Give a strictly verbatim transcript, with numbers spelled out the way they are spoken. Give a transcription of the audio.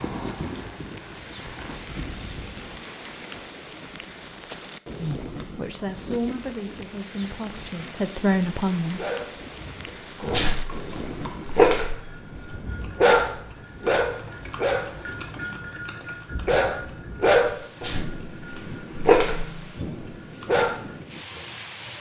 which their former believers as impostors had thrown upon them.